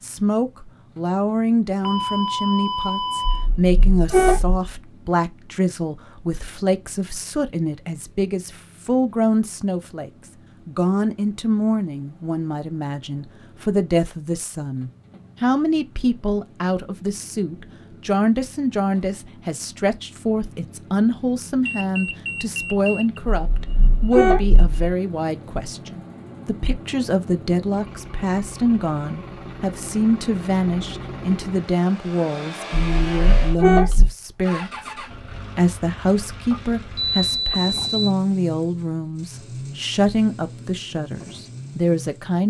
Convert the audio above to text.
Smoke lowering down from chimney pots, making a soft black drizzle with flakes of soot in it as big as full-grown snowflakes, gone into mourning, one might imagine, for the death of the sun. How many people out of the suit Jarndyce and Jarndyce has stretched forth its unwholesome hand to spoil and corrupt would be a very wide question. The pictures of the Dedlocks past and gone have seemed to vanish into the damp walls in the mere lowness of spirits, as the housekeeper has passed along the old rooms, shutting up the shutters. There is a kind